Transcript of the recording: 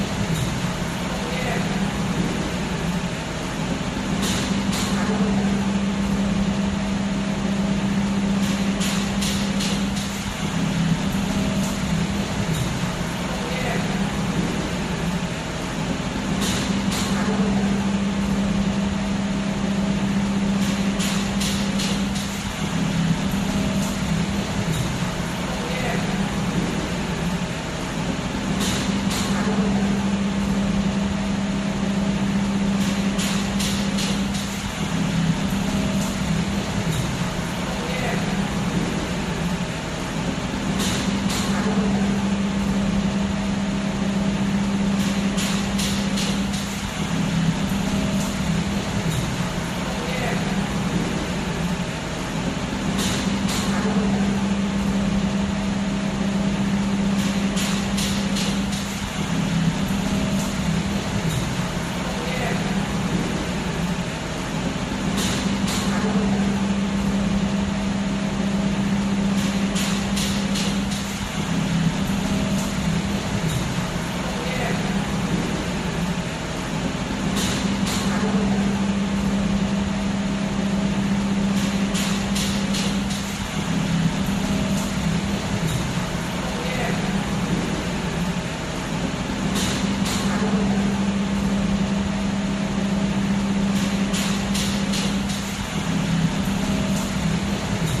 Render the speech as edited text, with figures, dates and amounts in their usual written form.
(no speech)